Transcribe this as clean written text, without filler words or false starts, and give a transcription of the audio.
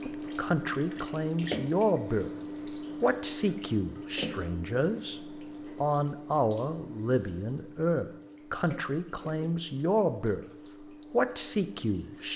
country claims your birth. What seek you, strangers, on our Libyan earth? Country claims your birth. What seek you,